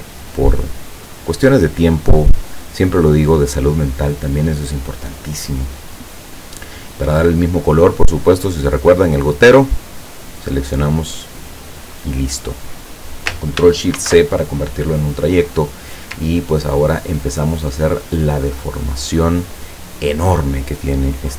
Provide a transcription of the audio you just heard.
por cuestiones de tiempo, siempre lo digo, de salud mental, también eso es importantísimo. Para dar el mismo color, por supuesto, si se recuerdan, el gotero, seleccionamos y listo. Control Shift C para convertirlo en un trayecto, y pues ahora empezamos a hacer la deformación enorme que tiene